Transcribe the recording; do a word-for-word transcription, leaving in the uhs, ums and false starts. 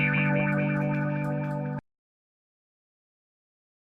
(no speech)